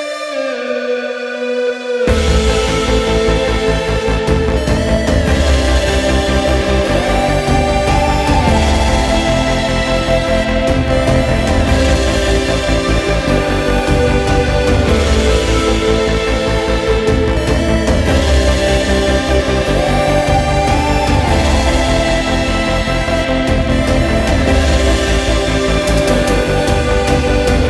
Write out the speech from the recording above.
(no speech)